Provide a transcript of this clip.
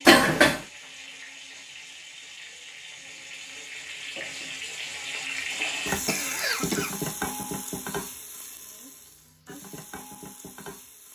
(no speech)